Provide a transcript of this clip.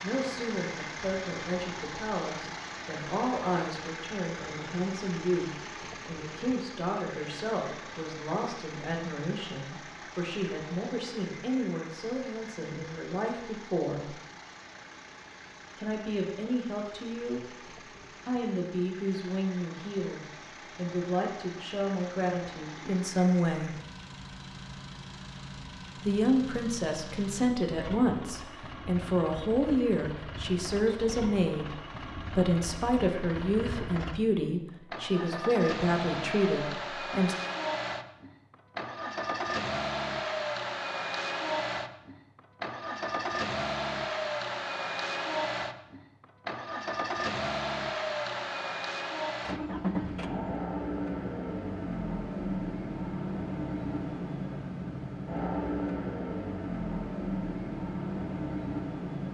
No sooner had Plato entered the palace than all eyes were turned on the handsome youth, and the king's daughter herself was lost in admiration, for she had never seen anyone so handsome in her life before. "Can I be of any help to you? I am the bee whose wing you healed, and would like to show my gratitude in some way." The young princess consented at once, and for a whole year she served as a maid, but in spite of her youth and beauty, she was very badly treated, and